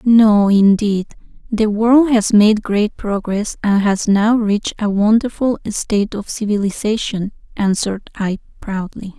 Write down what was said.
No, indeed. The world has made great progress and has now reached a wonderful state of civilization, answered I proudly.